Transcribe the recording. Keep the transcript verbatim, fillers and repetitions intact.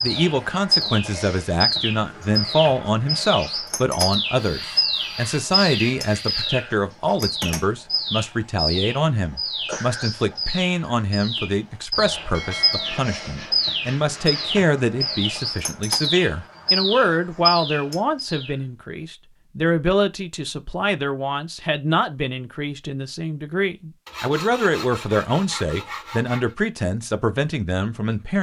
The evil consequences of his acts do not then fall on himself, but on others. And society, as the protector of all its members, must retaliate on him, must inflict pain on him for the express purpose of punishment, and must take care that it be sufficiently severe. In a word, while their wants have been increased, their ability to supply their wants had not been increased in the same degree. I would rather it were for their own sake than under pretense of preventing them from impairing